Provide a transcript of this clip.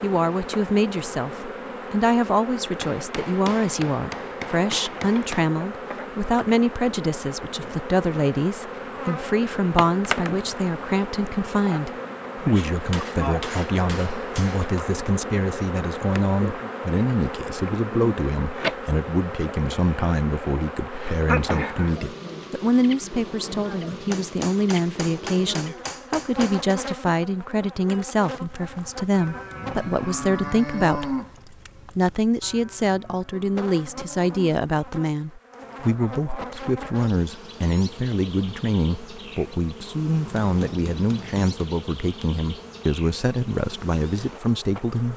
You are what you have made yourself, and I have always rejoiced that you are as you are, fresh, untrammelled, without many prejudices which afflict other ladies, and free from bonds by which they are cramped and confined. Who is your confederate out yonder, and what is this conspiracy that is going on? But in any case, it was a blow to him, and it would take him some time before he could prepare himself to meet it. But when the newspapers told him that he was the only man for the occasion, how could he be justified in crediting himself in preference to them? But what was there to think about? Nothing that she had said altered in the least his idea about the man. We were both swift runners, and in fairly good training, but we soon found that we had no chance of overtaking him. His was set at rest by a visit from Stapleton